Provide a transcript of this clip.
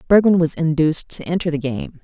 Bergman was induced to enter the game.